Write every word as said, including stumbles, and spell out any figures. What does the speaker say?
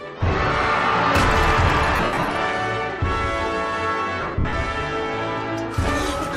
(no speech)